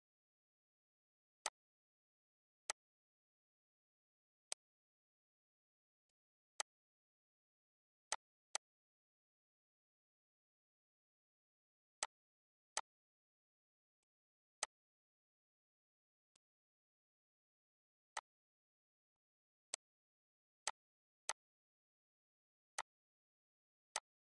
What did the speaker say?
(no speech)